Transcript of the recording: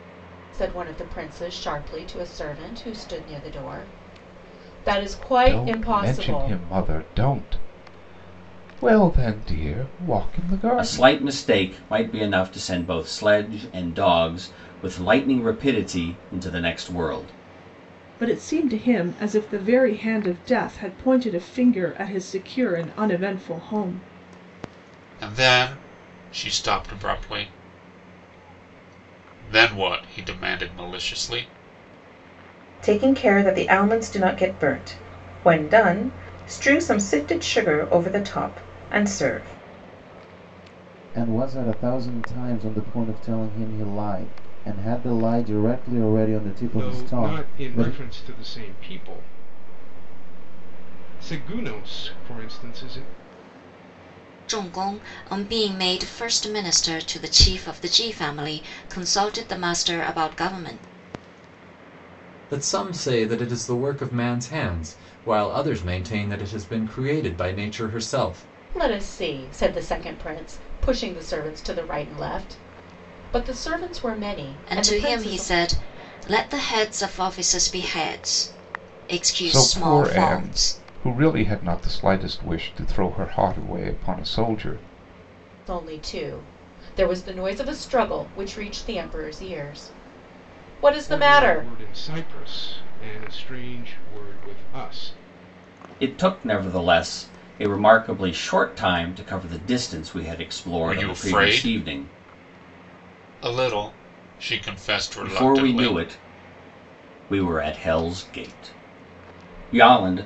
said one of the princes sharply to a servant who stood near the door. "That is quite impossible." "Don't mention him, Mother, don't." "Well then, dear, walk in the garden." A slight mistake might be enough to send both sledge and dogs with lightning rapidity into the next world. But it seemed to him as if the very hand of death had pointed a finger at his secure and uneventful home. "And then—" She stopped abruptly. "Then what?" he demanded maliciously. "Taking care that the almonds do not get burnt. When done, strew some sifted sugar over the top, and serve." And was not 1,000 times on the point of telling him he lied, and had the lie directly already on the tip of his tongue. Not in reference to the same people. Segunos, for instance, is it? 仲公, on being made first minister to the chief of the Ji family, consulted the master about government. That some say that it is the work of man's hands, while others maintain that it has been created by nature herself. "Let us see," said the second prince, pushing the servants to the right and left. But the servants were many, and to him he said, "Let the heads of officers be heads. Excuse small faults." Who really had not the slightest wish to throw her heart away upon a soldier. Only two. There was the noise of a struggle which reached the emperor's ears. "What is the matter?" A word in Cyprus, and a strange word with us. It took, nevertheless, a remarkably short time to cover the distance we had explored on the previous evening. "A little," she confessed reluctantly. Before we knew it, we were at Hell's Gate. Yolland,